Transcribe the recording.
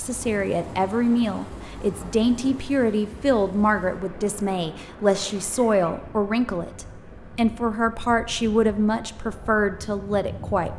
necessary at every meal, its dainty purity filled Margaret with dismay, lest she soil or wrinkle it, and for her part she would have much preferred to let it quite